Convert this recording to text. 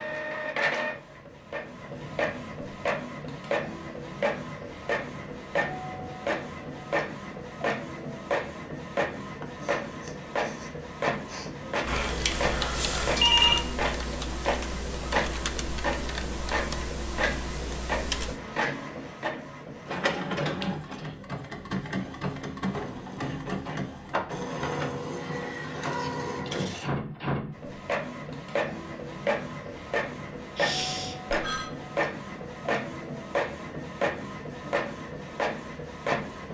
(no speech)